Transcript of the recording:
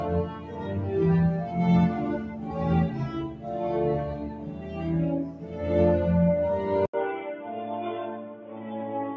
(no speech)